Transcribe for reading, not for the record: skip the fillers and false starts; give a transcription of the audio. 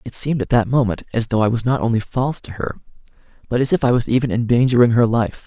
It seemed at that moment as though I was not only false to her, but as if I was even endangering her life.